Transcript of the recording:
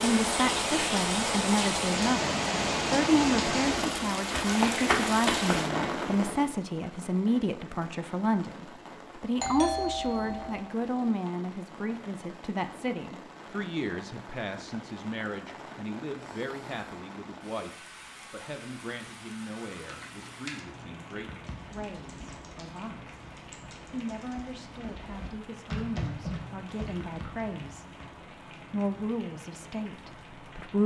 When dispatched this way and another to his mother, Ferdinand repaired to the Tower to communicate to Glastonbury the necessity of his immediate departure for London. But he also assured that good old man of his brief visit to that city. 3 years had passed since his marriage, and he lived very happily with his wife, but heaven granted him no heir, which grieved him greatly. Raise or loss. He never understood how deepest rumors are given by praise, nor rules of state,